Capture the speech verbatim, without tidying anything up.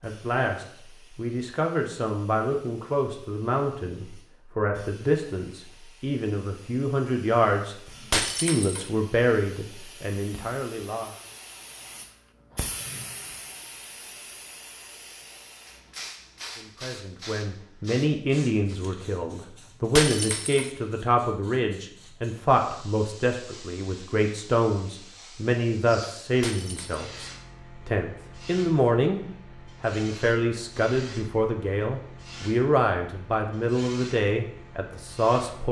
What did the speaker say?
At last, we discovered some by looking close to the mountain, for at the distance, even of a few hundred yards, the streamlets were buried and entirely lost. In present, when many Indians were killed, the women escaped to the top of the ridge and fought most desperately with great stones, many thus saving themselves. tenth. In the morning, having fairly scudded before the gale, we arrived by the middle of the day at the Sauce